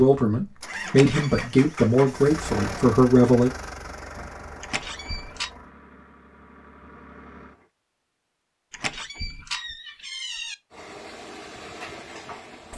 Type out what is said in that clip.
bewilderment made him but gape the more gratefully for her revelation.